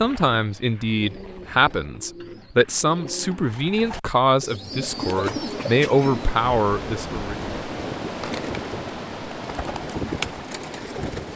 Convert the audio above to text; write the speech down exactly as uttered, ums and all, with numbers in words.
sometimes indeed happens that some supervenient cause of discord may overpower this original.